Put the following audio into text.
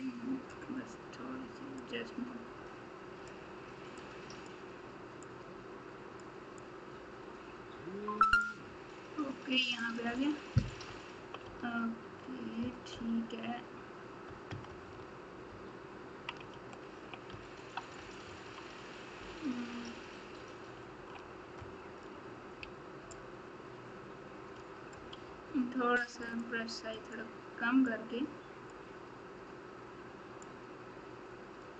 Jasmine. Okay यहाँ पे आ गया। ओके ठीक है। थोड़ा सा ब्रश साइज थोड़ा कम करके